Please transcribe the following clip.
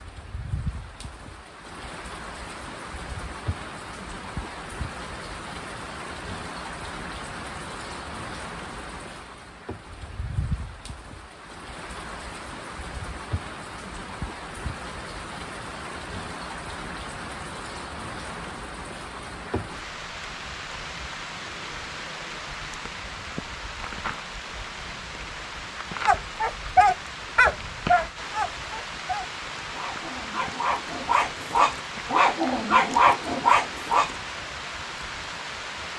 (no speech)